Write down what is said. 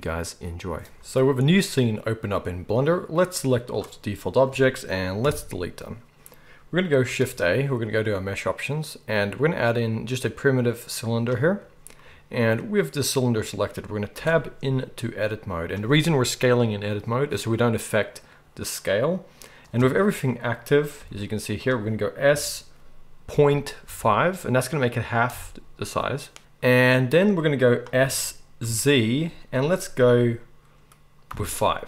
Guys, enjoy. So with a new scene open up in Blender, let's select all the default objects and let's delete them. We're going to go Shift A, we're going to go to our mesh options, and we're going to add in just a primitive cylinder here. And with the cylinder selected, we're going to tab into edit mode. And the reason we're scaling in edit mode is so we don't affect the scale. And with everything active, as you can see here, we're going to go S.5, and that's going to make it half the size. And then we're going to go SZ, and let's go with 5.